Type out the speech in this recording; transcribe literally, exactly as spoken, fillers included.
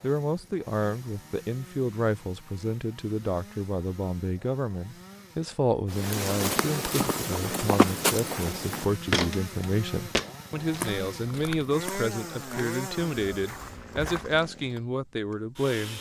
They were mostly armed with the infield rifles presented to the doctor by the Bombay government. His fault was in relying too implicitly upon the correctness of Portuguese information. Went his nails, and many of those present appeared intimidated, as if asking in what they were to blame.